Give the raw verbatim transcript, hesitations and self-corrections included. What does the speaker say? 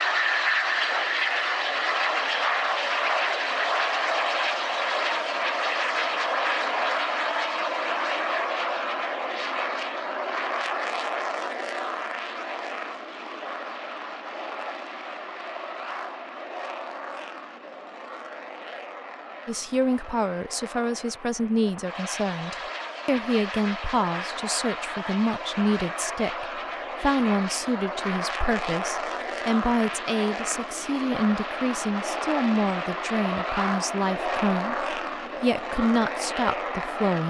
His hearing power, so far as his present needs are concerned. Here he again paused to search for the much-needed stick, found one suited to his purpose, and by its aid succeeded in decreasing still more the drain upon his life current, yet could not stop the flow